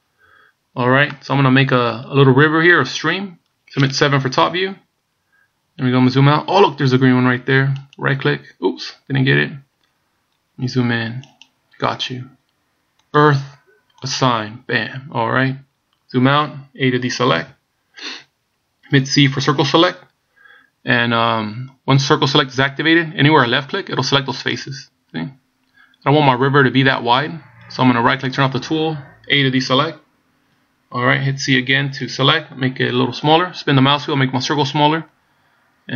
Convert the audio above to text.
Alright, so I'm going to make a little river here, a stream. Submit 7 for top view. There we go, I'm going to zoom out. Oh look, there's a green one right there. Right click. Oops, didn't get it. Let me zoom in. Got you. Earth, assign. Bam. Alright. Zoom out. A to deselect. Hit C for circle select. And once circle select is activated, anywhere I left click, it'll select those faces. See? I don't want my river to be that wide. So I'm going to right click, turn off the tool. A to deselect. Alright, hit C again to select. Make it a little smaller. Spin the mouse wheel, make my circle smaller.